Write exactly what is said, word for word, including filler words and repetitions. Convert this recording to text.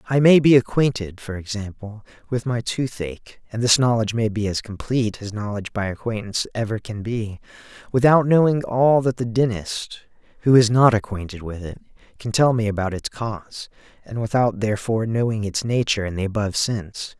I may be acquainted, for example, with my toothache, and this knowledge may be as complete as knowledge by acquaintance ever can be, without knowing all that the dentist, who is not acquainted with it, can tell me about its cause, and without therefore knowing its nature in the above sense.